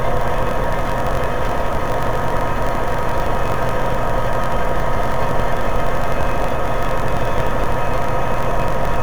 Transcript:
(no speech)